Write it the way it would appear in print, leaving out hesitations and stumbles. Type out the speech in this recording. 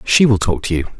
She will talk to you.